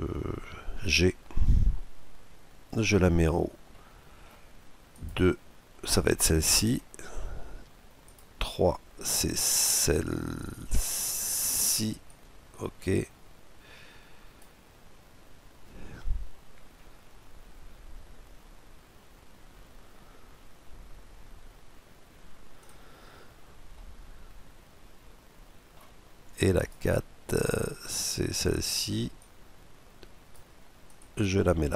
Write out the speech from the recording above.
G. Je la mets en haut. 2, ça va être celle-ci. 3, c'est celle-ci. Ok. Et la 4, c'est celle-ci. Je la mets là.